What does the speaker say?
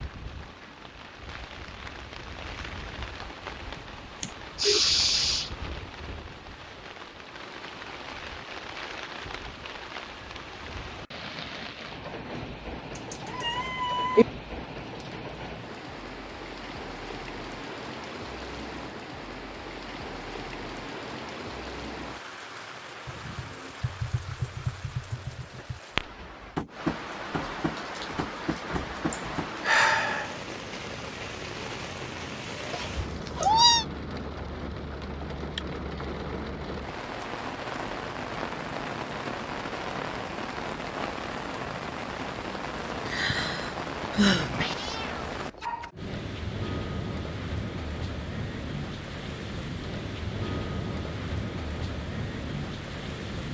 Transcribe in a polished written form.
(no speech)